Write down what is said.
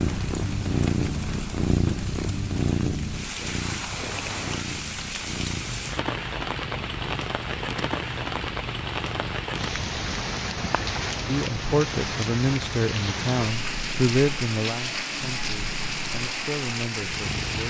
A portrait of a minister in the town who lived in the last century and is still remembered for his work